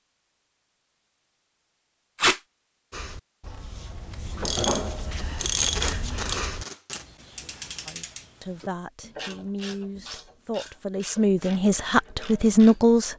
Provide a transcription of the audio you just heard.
To that he mused, thoughtfully smoothing his hat with his knuckles.